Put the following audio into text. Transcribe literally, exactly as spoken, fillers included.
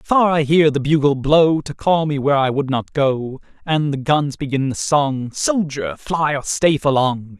Far I hear the bugle blow to call me where I would not go, and the guns begin the song, "Soldier, fly or stay for long."